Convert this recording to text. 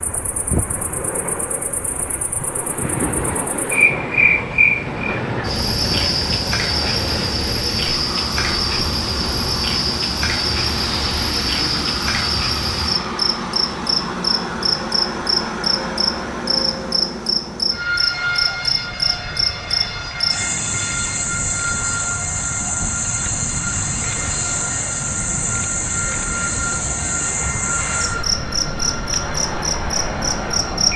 (no speech)